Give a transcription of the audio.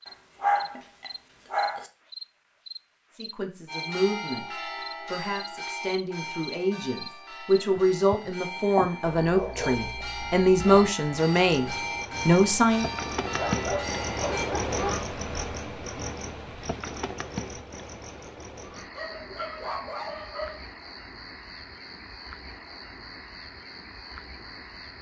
Sequences of movement, perhaps extending through ages, which will result in the form of an oak tree, and these motions are made. No sign.